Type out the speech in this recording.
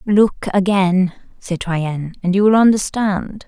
Look again, citoyenne, and you will understand.